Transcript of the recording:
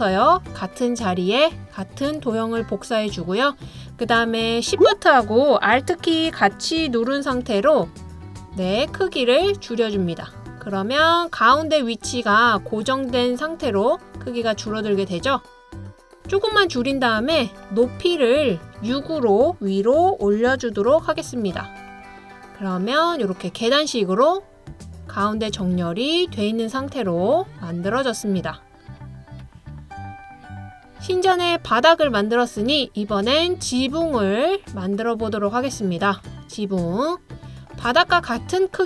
같은 자리에 같은 도형을 복사해 주고요. 그 다음에 Shift하고 Alt키 같이 누른 상태로 크기를 줄여줍니다. 그러면 가운데 위치가 고정된 상태로 크기가 줄어들게 되죠. 조금만 줄인 다음에 높이를 6으로 위로 올려주도록 하겠습니다. 그러면 이렇게 계단식으로 가운데 정렬이 돼 있는 상태로 만들어졌습니다. 신전의 바닥을 만들었으니 이번엔 지붕을 만들어 보도록 하겠습니다. 지붕. 바닥과 같은 크기